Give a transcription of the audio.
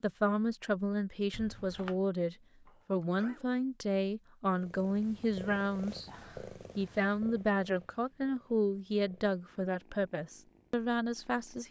The farmer's trouble and patience was rewarded, for one fine day, on going his rounds, he found the badger caught in a hole he had dug for that purpose. He ran as fast as